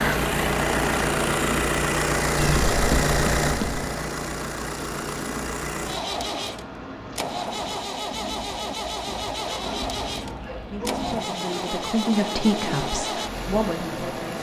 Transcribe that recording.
The clinking of teacups, wobbling